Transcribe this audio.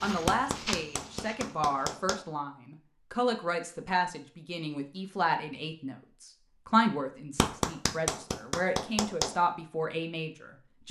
On the last page, second bar, first line, Kullak writes the passage beginning with E-flat in 8th notes, Klindworth in 16th register, where it came to a stop before A major.